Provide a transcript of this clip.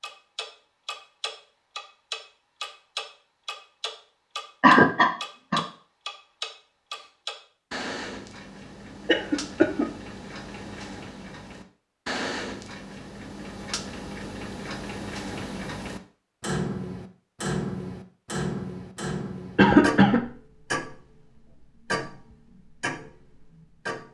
(no speech)